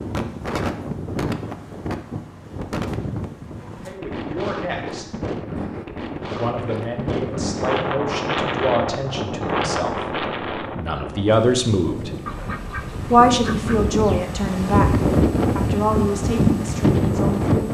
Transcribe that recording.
You're next. One of the men gave a slight motion to draw attention to himself. None of the others moved. Why should he feel joy at turning back? After all, he was taking this trip in his own free will.